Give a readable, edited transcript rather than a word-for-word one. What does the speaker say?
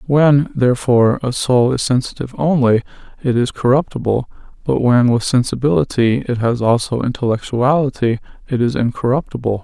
When, therefore, a soul is sensitive only, it is corruptible, but when with sensibility it has also intellectuality, it is incorruptible.